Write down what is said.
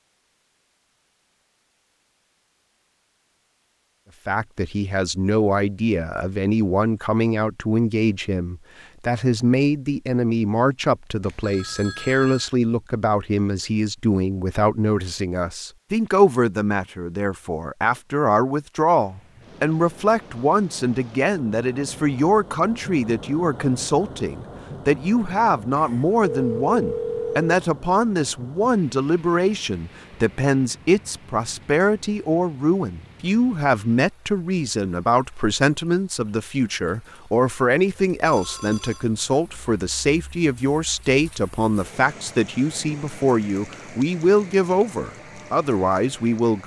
The fact that he has no idea of anyone coming out to engage him, that has made the enemy march up to the place and carelessly look about him as he is doing without noticing us. Think over the matter, therefore, after our withdrawal, and reflect once and again that it is for your country that you are consulting, that you have not more than one, and that upon this one deliberation depends its prosperity or ruin. You have met to reason about presentiments of the future, or for anything else than to consult for the safety of your state upon the facts that you see before you, we will give over. Otherwise we will